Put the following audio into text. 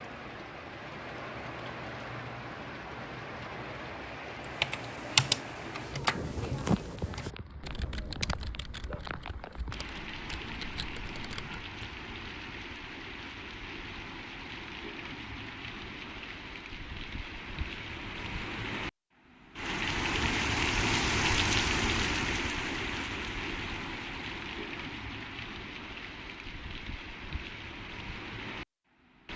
(no speech)